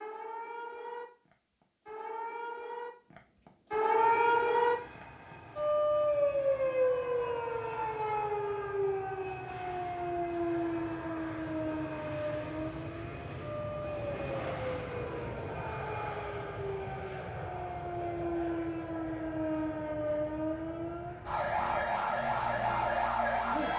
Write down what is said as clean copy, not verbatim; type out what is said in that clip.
(no speech)